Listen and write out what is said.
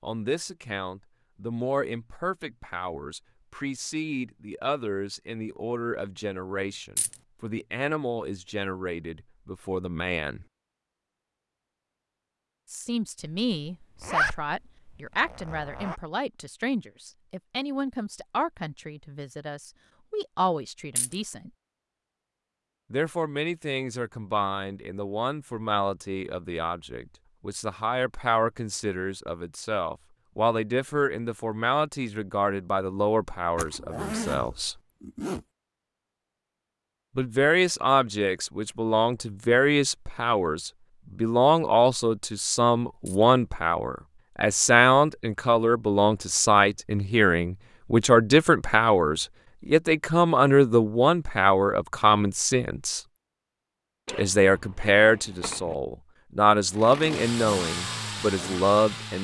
On this account, the more imperfect powers precede the others in the order of generation, for the animal is generated before the man. Seems to me, said Trot, you're acting rather impolite to strangers. If anyone comes to our country to visit us, we always treat 'em decent. Therefore many things are combined in the one formality of the object, which the higher power considers of itself, while they differ in the formalities regarded by the lower powers of themselves. But various objects which belong to various powers belong also to some one power, as sound and color belong to sight and hearing, which are different powers, yet they come under the one power of common sense, as they are compared to the soul, not as loving and knowing, but as loved and